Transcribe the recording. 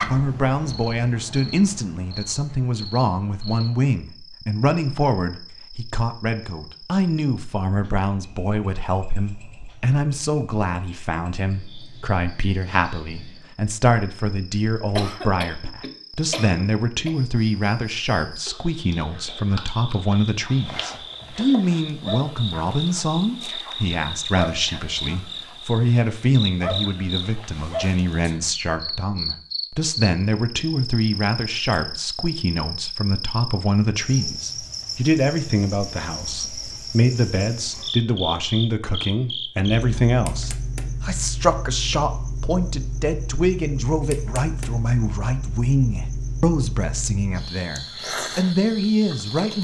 Farmer Brown's boy understood instantly that something was wrong with one wing, and running forward, he caught Redcoat. I knew Farmer Brown's boy would help him, and I'm so glad he found him, cried Peter happily, and started for the dear old briar patch. Just then there were 2 or 3 rather sharp, squeaky notes from the top of one of the trees. "Do you mean Welcome Robin song?" he asked rather sheepishly, for he had a feeling that he would be the victim of Jenny Wren's sharp tongue. Just then there were 2 or 3 rather sharp, squeaky notes from the top of one of the trees. He did everything about the house, made the beds, did the washing, the cooking, and everything else. "I struck a sharp-pointed dead twig and drove it right through my right wing," Rosebreast singing up there. "And there he is, right in